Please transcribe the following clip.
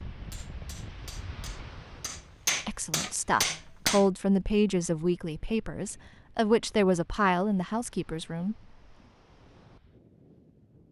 Excellent stuff, culled from the pages of weekly papers, of which there was a pile in the housekeeper's room.